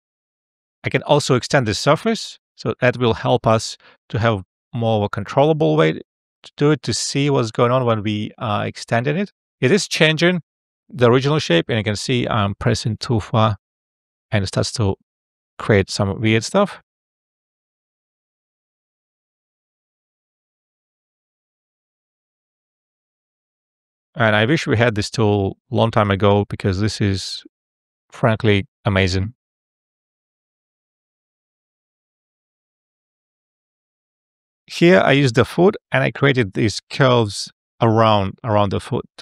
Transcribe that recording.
I can also extend the surface, so that will help us to have more of a controllable way to do it, to see what's going on when we are extending it. It is changing the original shape, and you can see I'm pressing too far and it starts to create some weird stuff. And I wish we had this tool a long time ago, because this is frankly amazing. Here I used the foot and I created these curves around the foot.